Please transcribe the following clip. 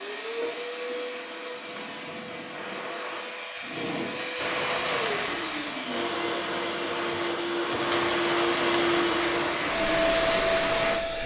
(no speech)